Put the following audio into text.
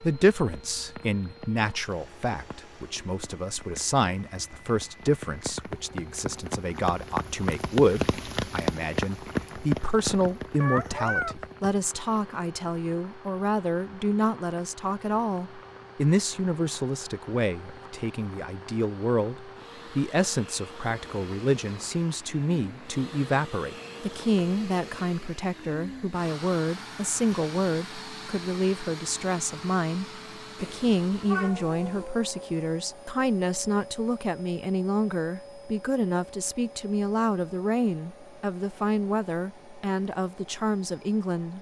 The difference in natural fact, which most of us would assign as the first difference which the existence of a God ought to make, would, I imagine, be personal immortality. Let us talk, I tell you, or rather, do not let us talk at all. In this universalistic way of taking the ideal world, the essence of practical religion seems to me to evaporate. The king, that kind protector, who by a word, a single word, could relieve her distress of mind, the king even joined her persecutors. Kindness not to look at me any longer, be good enough to speak to me aloud of the rain, of the fine weather, and of the charms of England.